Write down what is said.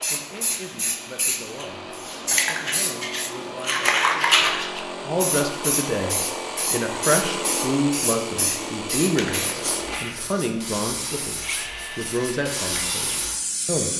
isn't, but to go on. All dressed for the day, in a fresh blue muslin with blue ribbons and funny bronze slippers with rosettes on the face.